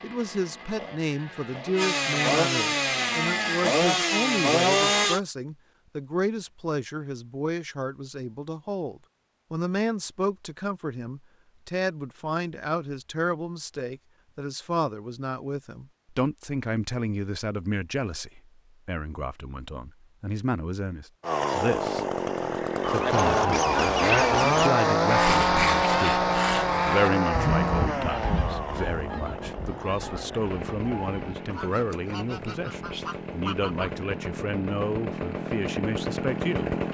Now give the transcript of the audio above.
It was his pet name for the dearest man on earth, and it was his only way of expressing the greatest pleasure his boyish heart was able to hold. When the man spoke to comfort him, Tad would find out his terrible mistake that his father was not with him. "Don't think I'm telling you this out of mere jealousy," Aaron Grafton went on, and his manner was earnest. "This," said Colonel Constable, as he glided rapidly down the street, "very much like old times, very much. The cross was stolen from you while it was temporarily in your possession, and you don't like to let your friend know for fear she may suspect you.